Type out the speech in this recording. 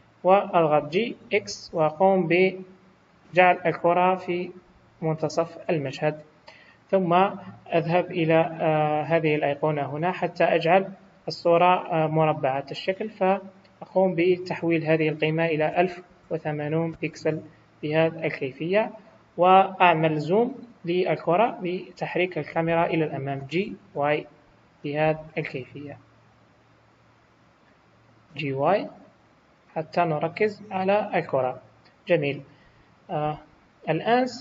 وأضغط جي إكس وأقوم بجعل الكرة في منتصف المشهد، ثم أذهب إلى هذه الأيقونة هنا حتى أجعل الصورة مربعة الشكل، فأقوم بتحويل هذه القيمة إلى 1080 بكسل بهذه الكيفية، وأعمل زوم للكرة بتحريك الكاميرا إلى الأمام جي واي بهذه الكيفية جي واي حتى نركز على الكرة. جميل. الآن